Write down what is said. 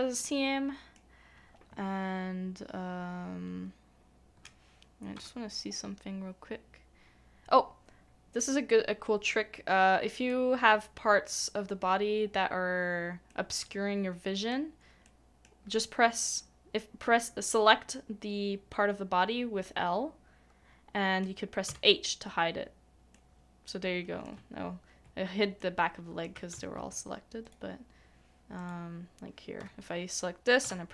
CM, and I just want to see something real quick. Oh, this is a cool trick. If you have parts of the body that are obscuring your vision, just select the part of the body with L, and you could press H to hide it. So there you go. Oh, I hid the back of the leg because they were all selected, but like here, if I select this and I